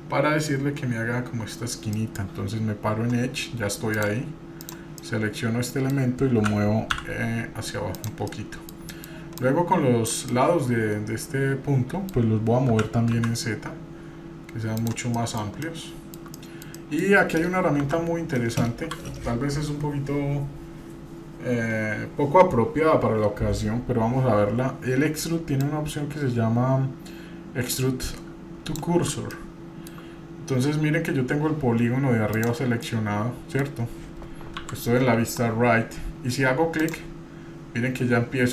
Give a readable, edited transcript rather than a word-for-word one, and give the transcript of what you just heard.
para decirle que me haga como esta esquinita. Entonces me paro en Edge, ya estoy ahí, selecciono este elemento y lo muevo hacia abajo un poquito. Luego con los lados de este punto pues los voy a mover también en Z, que sean mucho más amplios. Y aquí hay una herramienta muy interesante, tal vez es un poquito poco apropiada para la ocasión, pero vamos a verla. El Extrude tiene una opción que se llama Extrude to Cursor. Entonces miren que yo tengo el polígono de arriba seleccionado, ¿cierto? Estoy en la vista right, y si hago clic, miren que ya empiezo